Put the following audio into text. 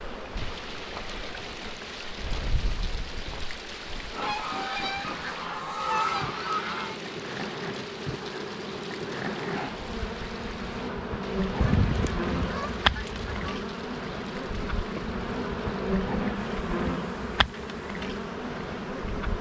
(no speech)